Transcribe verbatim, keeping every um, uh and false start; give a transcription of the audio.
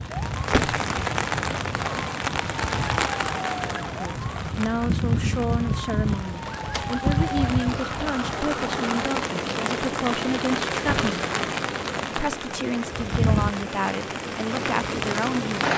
Okay. Now, so Sean ceremony. And every evening they plunge purposely in darkness as a precaution against shrapnel. Presbyterians could get along without it and look after their own heat.